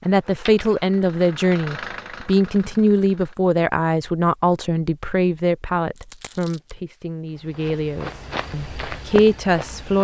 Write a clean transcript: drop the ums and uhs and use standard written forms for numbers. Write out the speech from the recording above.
and that the fatal end of their journey, being continually before their eyes, would not alter and deprave their palate from tasting these regalios. Quietas